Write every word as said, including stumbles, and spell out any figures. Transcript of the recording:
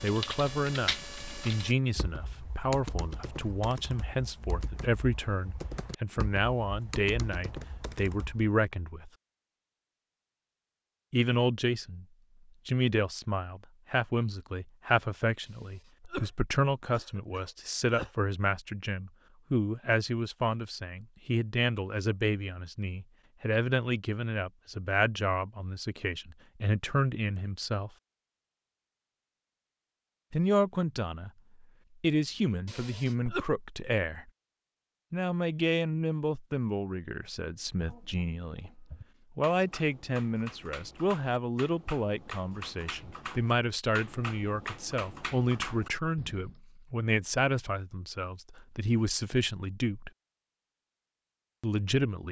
They were clever enough, ingenious enough, powerful enough to watch him henceforth at every turn, and from now on, day and night, they were to be reckoned with. Even old Jason, Jimmie Dale smiled, half whimsically, half affectionately, whose paternal custom it was to sit up for his master Jim, who, as he was fond of saying, he had dandled as a baby on his knee, had evidently given it up as a bad job on this occasion, and had turned in himself. Señor Quintana, it is human for the human crook to err. Now, my gay and nimble thimble rigger, said Smith genially, while I take ten minutes' rest, we'll have a little polite conversation. They might have started from New York itself, only to return to it when they had satisfied themselves that he was sufficiently duped. Legitimately